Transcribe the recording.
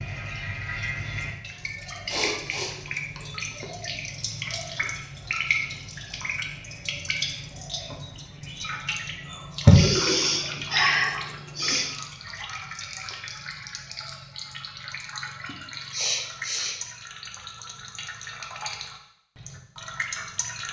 (no speech)